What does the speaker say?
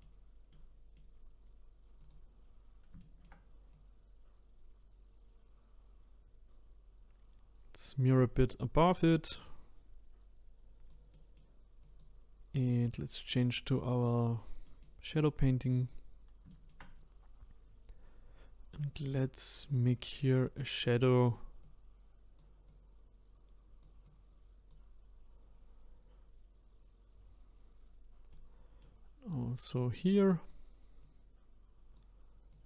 Smear a bit above it. And let's change to our shadow painting. And let's make here a shadow. Also here.